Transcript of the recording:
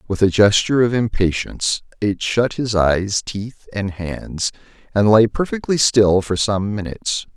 With a gesture of impatience, it shut his eyes, teeth, and hands, and lay perfectly still for some minutes.